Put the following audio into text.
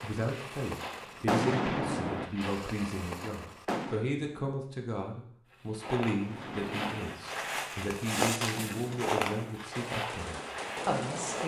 without faith it is impossible to be well pleasing with God. For he that cometh to God must believe that he is, and that he is a rewarder of them that seek after him.